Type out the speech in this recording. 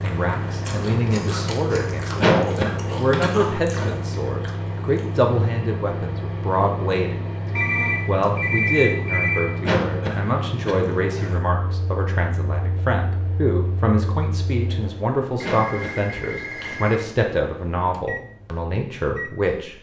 and racks and leaning in disorder against the walls were a number of headsmen's swords, great double-handed weapons with broad blading. Well, we did Nuremberg together, and I much enjoyed the racy remarks of our transatlantic friend, who, from his quaint speech and his wonderful stock of adventures, might have stepped out of a novel. Nature, which,